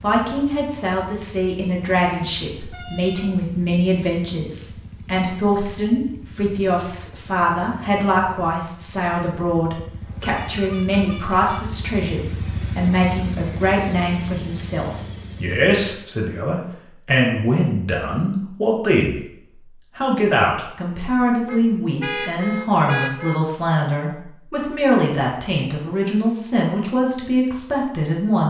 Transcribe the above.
Viking had sailed the sea in a dragon ship, meeting with many adventures, and Thorsten, Frithjof's father, had likewise sailed abroad, capturing many priceless treasures and making a great name for himself. "Yes," said the other, "and when done, what then? How get out?" "Comparatively weak and harmless little slander, with merely that taint of original sin which was to be expected in one